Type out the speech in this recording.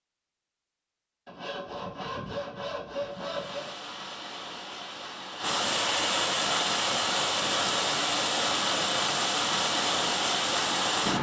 (no speech)